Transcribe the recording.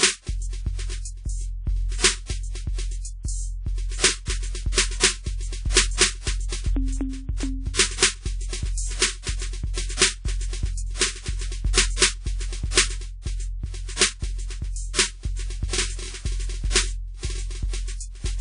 (no speech)